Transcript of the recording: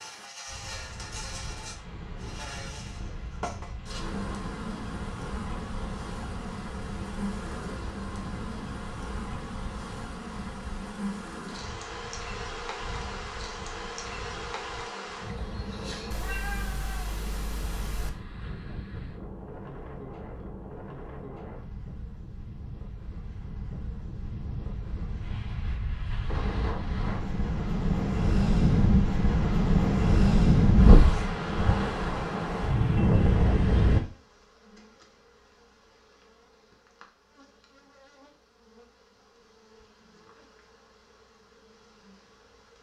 (no speech)